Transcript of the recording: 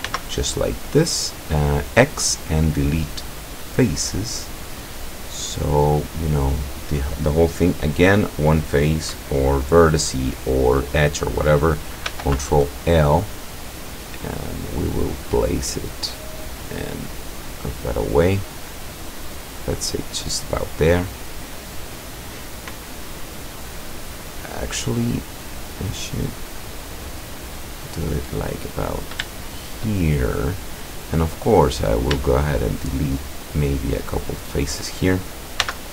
just like this, X and delete faces. So you know the whole thing again, one face or vertex or edge or whatever. Control L, and we will place it and move that away. Let's say just about there. Actually, I should do it like about here, and of course I will go ahead and delete maybe a couple faces here.